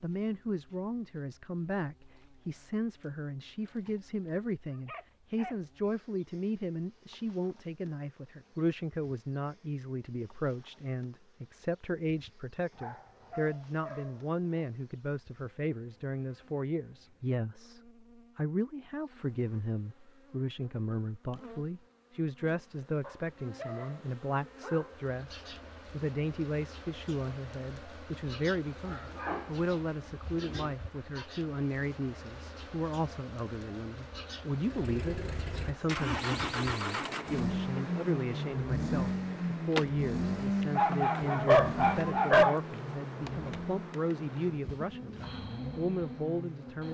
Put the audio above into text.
The man who has wronged her has come back. He sends for her, and she forgives him everything, and hastens joyfully to meet him, and she won't take a knife with her. Grushenka was not easily to be approached, and, except her aged protector, there had not been one man who could boast of her favors during those 4 years. Yes, I really have forgiven him, Grushenka murmured thoughtfully. She was dressed as though expecting someone, in a black silk dress, with a dainty lace fichu on her head, which was very becoming. The widow led a secluded life with her 2 unmarried nieces, who were also elderly women. Would you believe it? I sometimes look at you and feel ashamed, utterly ashamed of myself. For 4 years, the sensitive, injured, pathetic little orphan had become a plump, rosy beauty of the Russian type, a woman of bold and determined